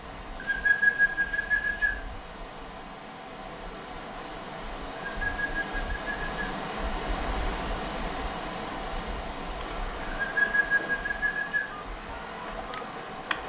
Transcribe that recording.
(no speech)